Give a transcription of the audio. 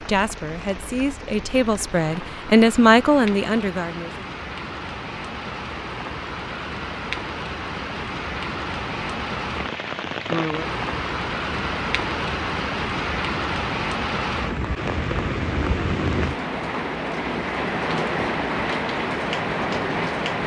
Jasper had seized a table spread, and as Michael and the undergardeners